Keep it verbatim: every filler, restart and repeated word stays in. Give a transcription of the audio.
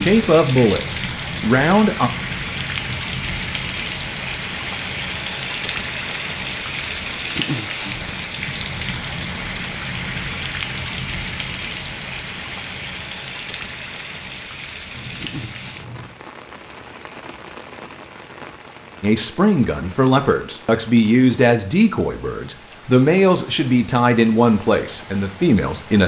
Shape of bullets. Round up. A spring gun for leopards. Ducks be used as decoy birds. The males should be tied in one place and the females in